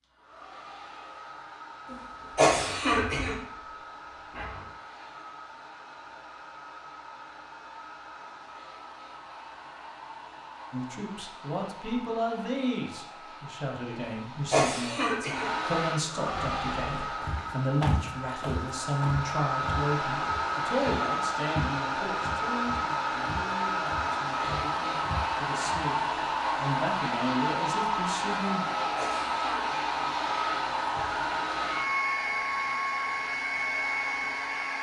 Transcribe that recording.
Troops, what people are these? He shouted again, Conan stopped up again, and the latch rattled as someone tried to open it. The tall lad standing on the porch turned with a sniff, and back again as if considering.